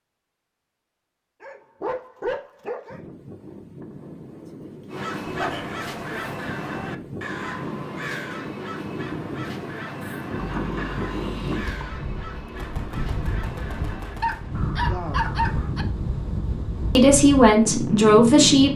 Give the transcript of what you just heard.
As he went, drove the sheep